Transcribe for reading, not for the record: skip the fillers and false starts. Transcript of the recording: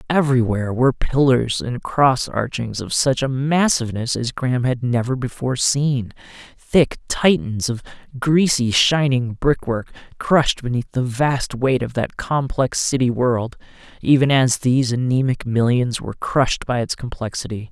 Everywhere were pillars and cross-archings of such a massiveness as Graham had never before seen. Thick titans of greasy, shining brickwork crushed beneath the vast weight of that complex city world, even as these anemic millions were crushed by its complexity.